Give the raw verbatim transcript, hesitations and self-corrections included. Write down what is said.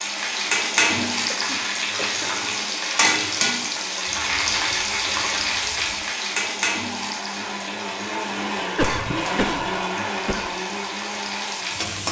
(no speech)